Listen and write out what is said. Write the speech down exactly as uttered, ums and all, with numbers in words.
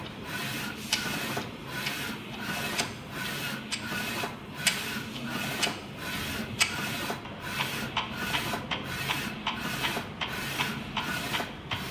(no speech)